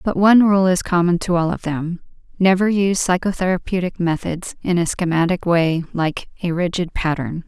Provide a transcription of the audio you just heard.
But one rule is common to all of them. Never use psychotherapeutic methods in a schematic way like a rigid pattern.